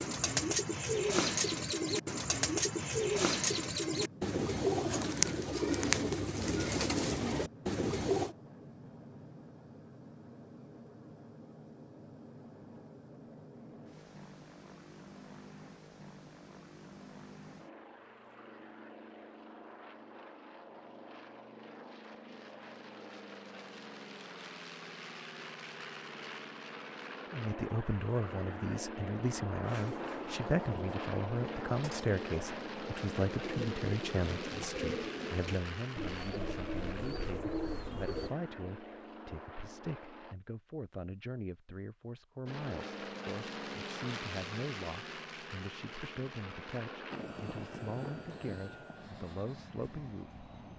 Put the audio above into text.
At the open door of one of these, and releasing my arm, she beckoned me to follow her up the common staircase, which was like a tributary channel to the street. I have known him, on reading something in a newspaper, let it fly to her, take up his stick, and go forth on a journey of 3 or 4 score miles, or which seemed to have no lock, and which she pushed open with a touch, into a small empty garret, with a low sloping roof,